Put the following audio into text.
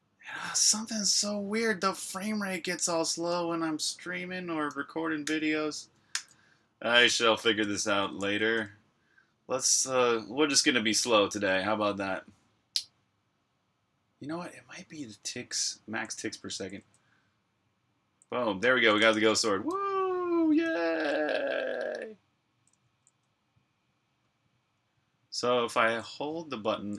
Something's so weird. The frame rate gets all slow when I'm streaming or recording videos. I shall figure this out later. We're just gonna be slow today. How about that? You know what? It might be the ticks, max ticks per second. Boom. There we go. We got the ghost sword. Woo! Yay! So if I hold the button